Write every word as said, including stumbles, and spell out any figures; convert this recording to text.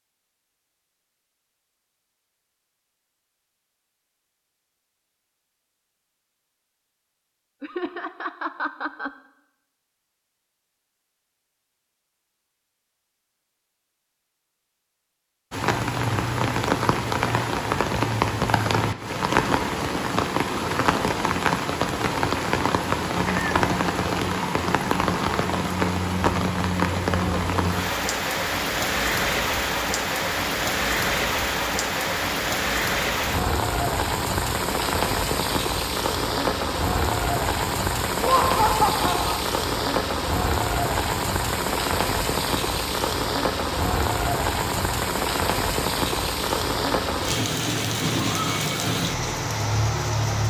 (no speech)